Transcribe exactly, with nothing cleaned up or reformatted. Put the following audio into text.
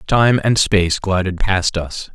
Time and space glided past us.